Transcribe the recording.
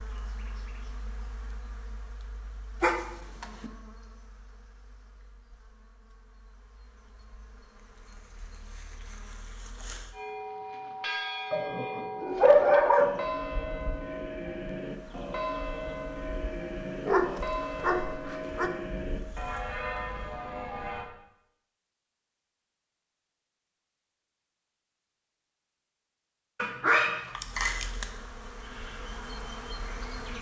(no speech)